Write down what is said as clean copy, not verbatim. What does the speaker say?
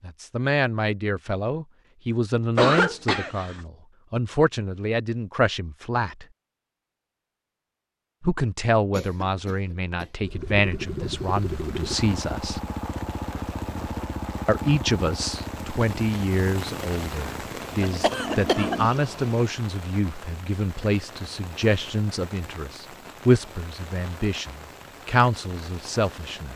That's the man, my dear fellow. He was an annoyance to the cardinal. Unfortunately, I didn't crush him flat. Who can tell whether Mazarin may not take advantage of this rendezvous to seize us? Are each of us 20 years older? Is that the honest emotions of youth have given place to suggestions of interest, whispers of ambition, counsels of selfishness.